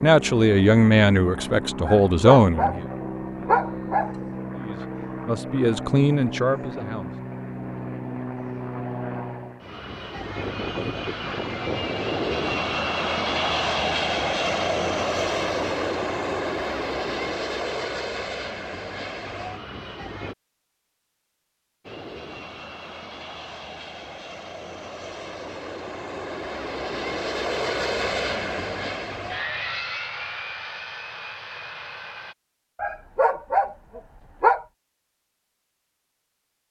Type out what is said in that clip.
Naturally, a young man who expects to hold his own must be as clean and sharp as a hound.